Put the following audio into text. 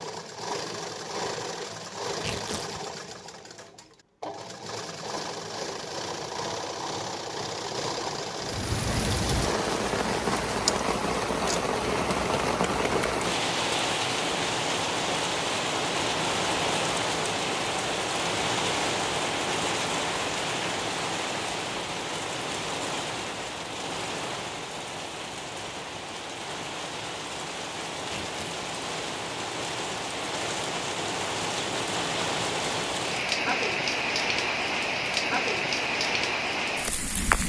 (no speech)